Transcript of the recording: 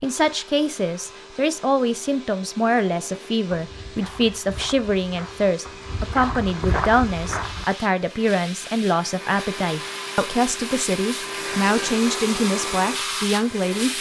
In such cases, there is always symptoms more or less of fever, with fits of shivering and thirst, accompanied with dullness, a tired appearance, and loss of appetite. Outcast of the city, now changed into Miss Black, the young lady,